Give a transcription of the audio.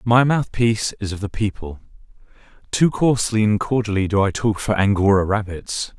My mouthpiece is of the people. Too coarsely and cordially do I talk for Angora rabbits.